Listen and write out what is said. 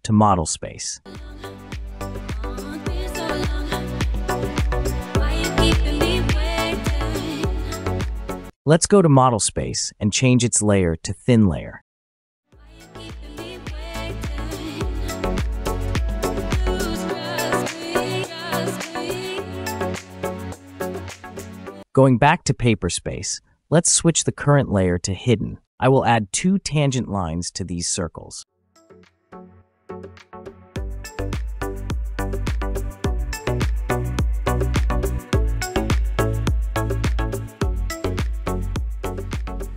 to model space. Let's go to model space and change its layer to thin layer. Going back to paper space, let's switch the current layer to hidden. I will add 2 tangent lines to these circles.